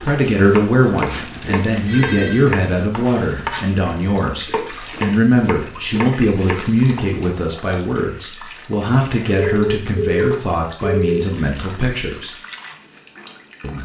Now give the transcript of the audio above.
Try to get her to wear one, and then you get your head out of water and don yours. And remember, she won't be able to communicate with us by words. We'll have to get her to convey her thoughts by means of mental pictures.